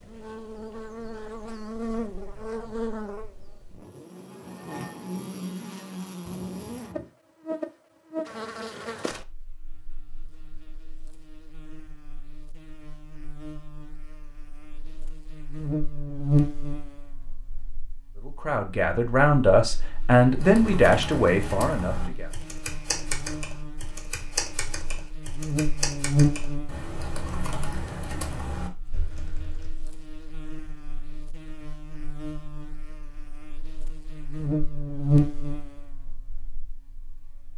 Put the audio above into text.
Little crowd gathered round us, and then we dashed away far enough to get.